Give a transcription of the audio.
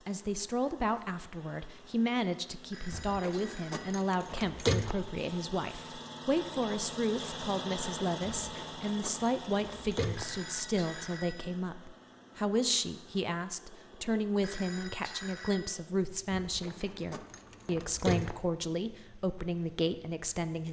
As they strolled about afterward, he managed to keep his daughter with him and allowed Kemp to appropriate his wife. Wake Forest Ruth called Mrs. Levis, and the slight white figure stood still till they came up. "How is she?" he asked, turning with him and catching a glimpse of Ruth's vanishing figure. He exclaimed cordially, opening the gate and extending his